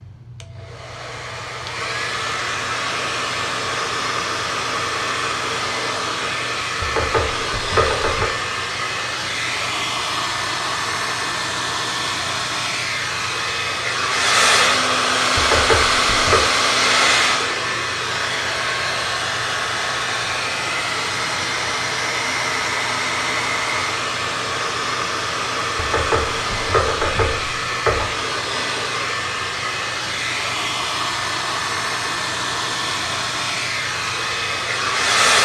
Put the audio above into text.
(no speech)